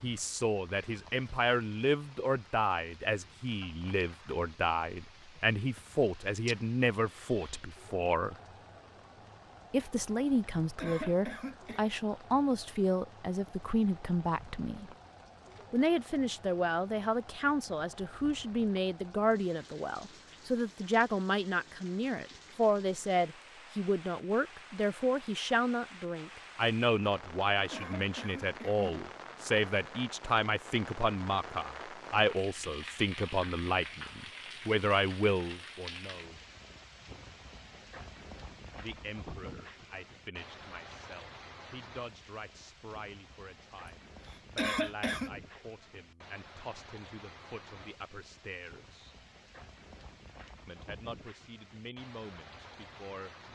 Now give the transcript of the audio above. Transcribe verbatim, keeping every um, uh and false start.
He saw that his empire lived or died as he lived or died, and he fought as he had never fought before. If this lady comes to live here, I shall almost feel as if the queen had come back to me. When they had finished their well, they held a council as to who should be made the guardian of the well, so that the jackal might not come near it. For, they said, he would not work, therefore he shall not drink. I know not why I should mention it at all, save that each time I think upon Maka, I also think upon the lightning, whether I will or no. The Emperor I finished myself. He dodged right spryly for a time, but at last I caught him and tossed him to the foot of the upper stairs. It had not proceeded many moments before